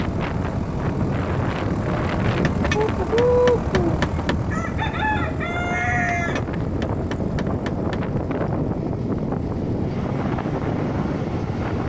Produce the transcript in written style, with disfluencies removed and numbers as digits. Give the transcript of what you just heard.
(no speech)